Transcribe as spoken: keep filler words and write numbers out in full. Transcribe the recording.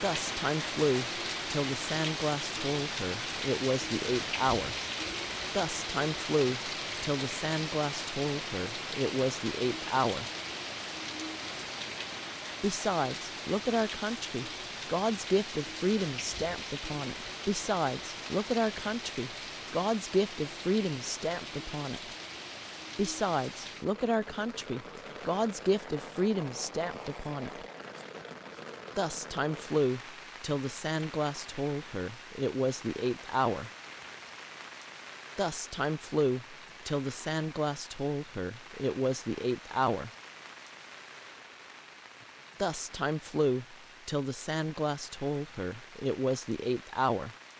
Thus time flew, till the sandglass told her it was the eighth hour. Thus time flew, till the sandglass told her it was the eighth hour. Besides, look at our country. God's gift of freedom is stamped upon it. Besides, look at our country. God's gift of freedom is stamped upon it. Besides, look at our country. God's gift of freedom is stamped upon it. Thus time flew, till the sandglass told her it was the eighth hour. Thus time flew, till the sandglass told her it was the eighth hour. Thus time flew, till the sandglass told her it was the eighth hour.